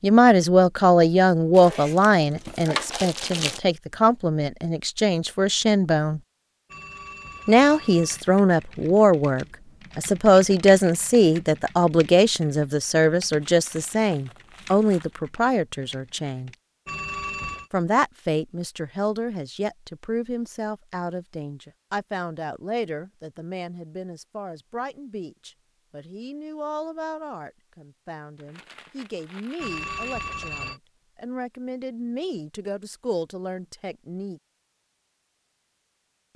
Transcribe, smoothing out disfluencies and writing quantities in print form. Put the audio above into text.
You might as well call a young wolf a lion and expect him to take the compliment in exchange for a shin bone. Now he has thrown up war work. I suppose he doesn't see that the obligations of the service are just the same, only the proprietors are chained. From that fate, Mr. Helder has yet to prove himself out of danger. I found out later that the man had been as far as Brighton Beach, but he knew all about art, confound him. He gave me a lecture on it and recommended me to go to school to learn technique.